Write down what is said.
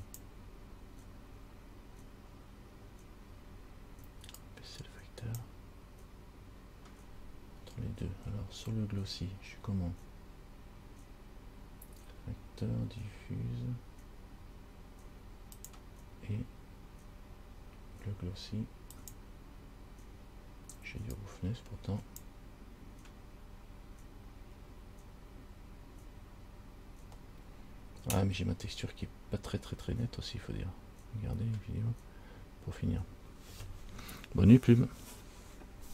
Baisser le facteur. Entre les deux. Alors sur le glossy, je suis comment? Facteur, diffuse. Et le glossy. J'ai du roughness pourtant. Ah mais j'ai ma texture qui est pas très nette aussi, il faut dire. Regardez les vidéos pour finir. Bonne nuit plume.